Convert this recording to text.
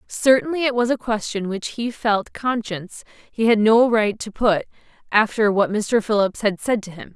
Certainly it was a question which he felt conscience he had no right to put after what Mr. Phillips had said to him.